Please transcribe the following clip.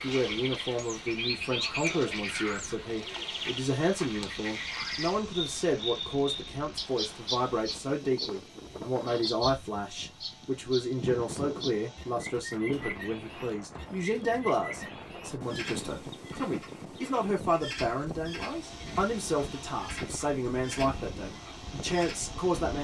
You wear the uniform of the new French conquerors, monsieur, said he. It is a handsome uniform. No one could have said what caused the Count's voice to vibrate so deeply, and what made his eye flash, which was in general so clear, lustrous and limpid when he pleased. Eugene Danglars, said Monte Cristo. Tell me, is not her father Baron Danglars? Find himself the task of saving a man's life that day. Chance caused that man